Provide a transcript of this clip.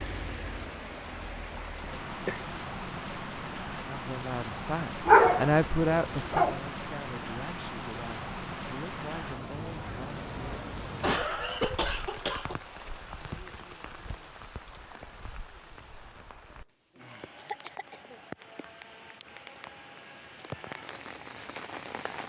I've run out of sight, and I put out the fire and scattered the ashes around to look like an old rusty engine.